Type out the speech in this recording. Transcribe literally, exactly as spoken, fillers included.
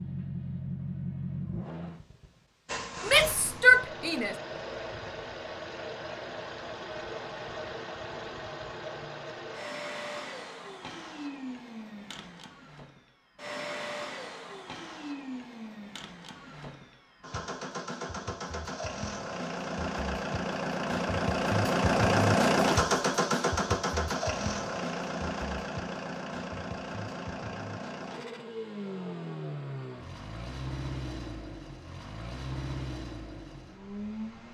Mister Penis!